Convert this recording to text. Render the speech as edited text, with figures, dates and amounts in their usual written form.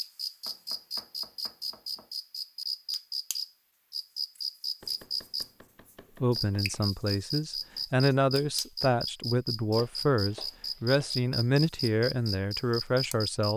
Open in some places, and in others thatched with dwarf firs, resting a minute here and there to refresh ourselves